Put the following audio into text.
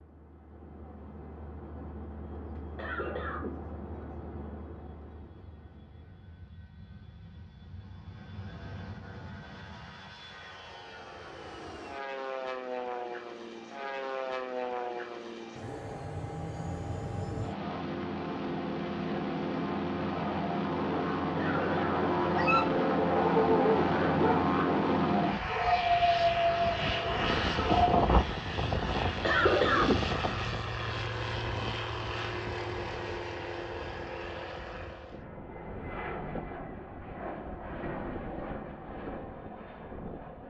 (no speech)